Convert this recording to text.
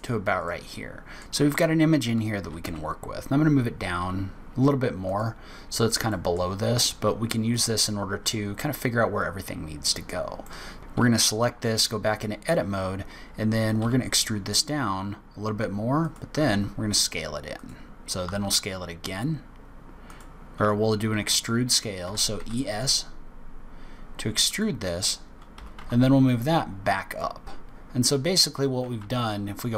to about right here. So we've got an image in here that we can work with. And I'm going to move it down a little bit more so it's kind of below this, but we can use this in order to kind of figure out where everything needs to go. We're going to select this, go back into edit mode, and then we're going to extrude this down a little bit more, but then we're going to scale it in. So then we'll scale it again, or we'll do an extrude scale, so ES to extrude this, and then we'll move that back up. And so basically what we've done, if we go